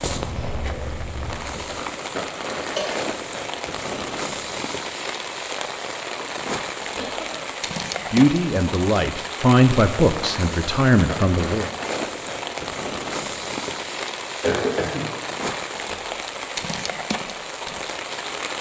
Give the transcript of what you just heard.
Beauty and delight find by books and retirement from the world.